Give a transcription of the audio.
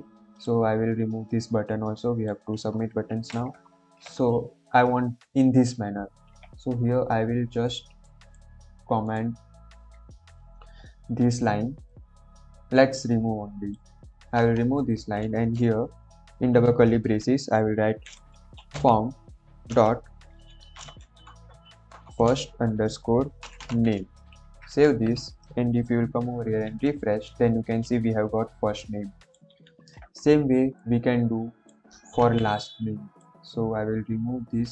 So I will remove this button also. We have 2 submit buttons now. So I want in this manner. So here I will just comment this line. Let's remove only. I will remove this line, and here in double curly braces I will write form dot first underscore name. Save this, and if you will come over here and refresh, then you can see we have got first name. Same way we can do for last name. So I will remove this